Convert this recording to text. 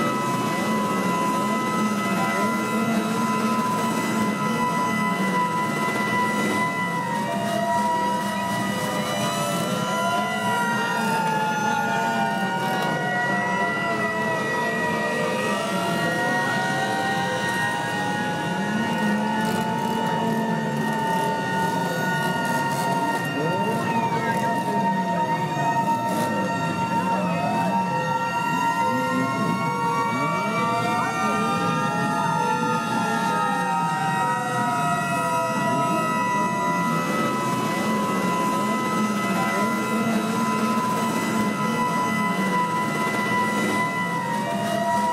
(no speech)